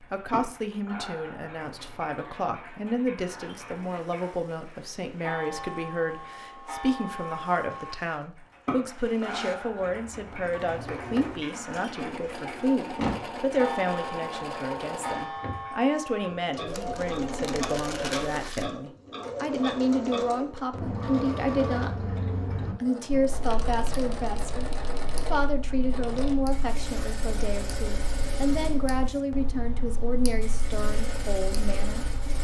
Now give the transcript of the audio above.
A costly hymn tune announced 5 o'clock, and in the distance the more lovable note of St. Mary's could be heard, speaking from the heart of the town. Boogs put in a cheerful word and said prairie dogs were clean beasts and ought to be good for food, but their family connections were against them. I asked what he meant, and he grinned and said they belonged to the rat family. I did not mean to do wrong, Papa. Indeed, I did not. And the tears fell faster and faster. Father treated her a little more affectionately for a day or two, and then gradually returned to his ordinary stern, cold manner.